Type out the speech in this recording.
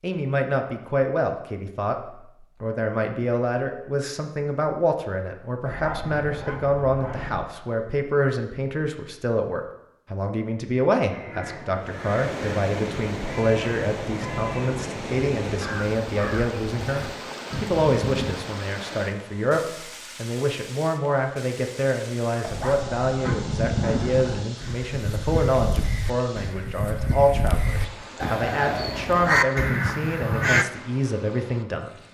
Amy might not be quite well, Katy thought. Or there might be a letter with something about Walter in it, or perhaps matters had gone wrong at the house, where paperers and painters were still at work. "How long do you mean to be away?" asked Dr. Carr, divided between pleasure at these compliments to Katy and dismay at the idea of losing her. People always wish this when they are starting for Europe, and they wish it more and more after they get there and realize of what value exact ideas and information and a fuller knowledge of foreign language are to all travelers, how they add to the charm of everything seen and enhance the ease of everything done.